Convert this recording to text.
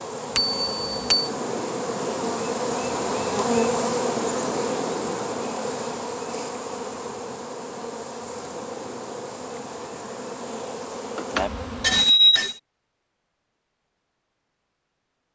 (no speech)